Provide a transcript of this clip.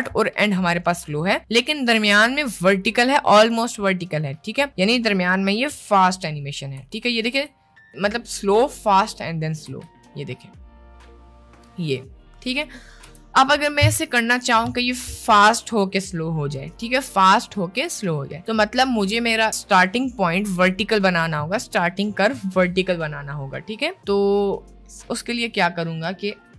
और एंड हमारे पास स्लो है, लेकिन दरमियान में वर्टिकल है, ऑलमोस्ट वर्टिकल है, ठीक है, यानी दरमियान में ये फास्ट एनिमेशन है, ठीक है। ये देखिए मतलब slow fast and then slow, ये देखिए ये, ठीक है। अब अगर मैं इसे करना चाहूँ कि ये फास्ट होके स्लो हो जाए, ठीक है, फास्ट होके स्लो हो जाए, तो मतलब मुझे मेरा स्टार्टिंग पॉइंट वर्टिकल बनाना होगा, स्टार्टिंग कर्व वर्टिकल बनाना होगा, ठीक है। तो उसके लिए क्या करूंगा कि